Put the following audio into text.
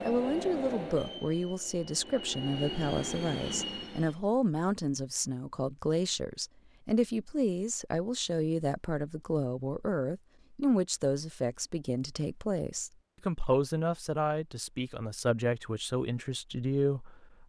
I will lend you a little book where you will see a description of a palace of ice and of whole mountains of snow called glaciers, and if you please, I will show you that part of the globe or earth in which those effects begin to take place. "Composed enough," said I, "to speak on the subject which so interested you?"